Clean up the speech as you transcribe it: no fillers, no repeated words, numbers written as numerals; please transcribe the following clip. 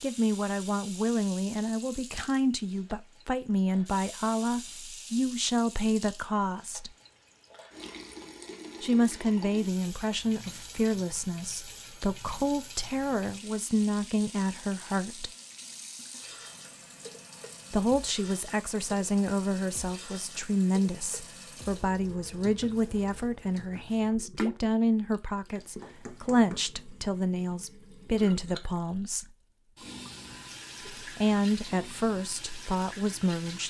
Give me what I want willingly, and I will be kind to you, but fight me, and by Allah, you shall pay the cost. She must convey the impression of fearlessness, though cold terror was knocking at her heart. The hold she was exercising over herself was tremendous. Her body was rigid with the effort, and her hands, deep down in her pockets, clenched till the nails bit into the palms. And, at first, thought was merged